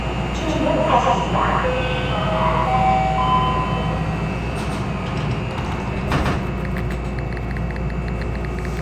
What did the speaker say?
(no speech)